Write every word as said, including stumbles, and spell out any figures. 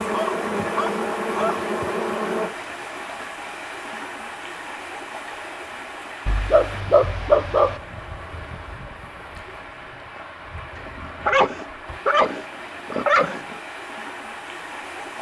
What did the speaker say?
(no speech)